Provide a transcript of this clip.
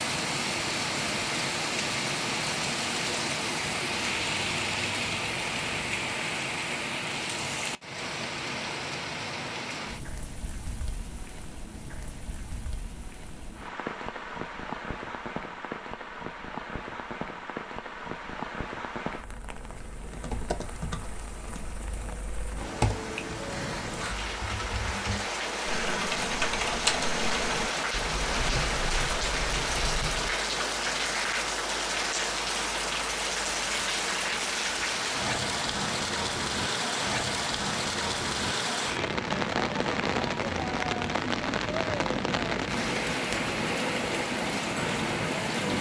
(no speech)